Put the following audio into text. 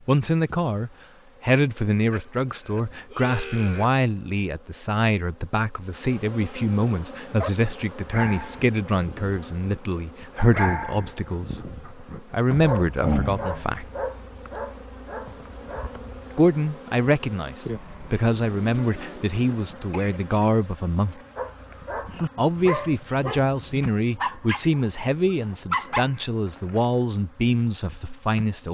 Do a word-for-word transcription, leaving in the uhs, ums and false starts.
Once in the car, headed for the nearest drugstore, grasping wildly at the side or at the back of the seat every few moments as the district attorney skidded round curves and literally hurdled obstacles, I remembered a forgotten fact. Gordon I recognised, yeah. because I remembered that he was to wear the garb of a monk. Obviously fragile scenery would seem as heavy and substantial as the walls and beams of the finest